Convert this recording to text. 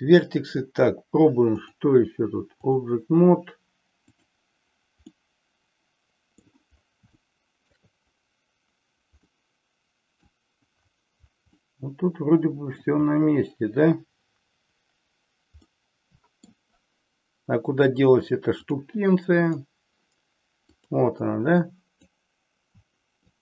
Вертексы. Так, пробуем, что еще тут. Object Mode. Вот тут вроде бы все на месте, да? А куда делась эта штукенция? Вот она, да?